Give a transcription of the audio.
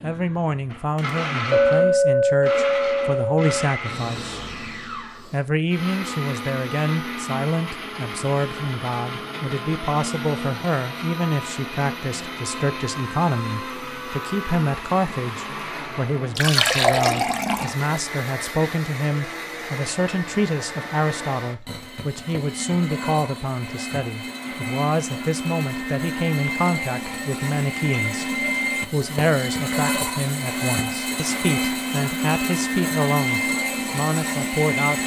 Every morning found her in her place in church for the holy sacrifice. Every evening she was there again, silent, absorbed in God. Would it be possible for her, even if she practiced the strictest economy, to keep him at Carthage, where he was doing so well? His master had spoken to him of a certain treatise of Aristotle, which he would soon be called upon to study. It was at this moment that he came in contact with the Manichaeans, whose errors attracted him at once. At his feet, and at his feet alone, Monica poured out